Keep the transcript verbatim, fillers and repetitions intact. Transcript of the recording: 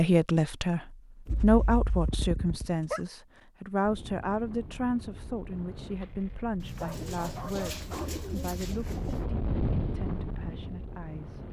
he had left her. No outward circumstances had roused her out of the trance of thought in which she had been plunged by his last words and by the look of his deep, intent, passionate eyes.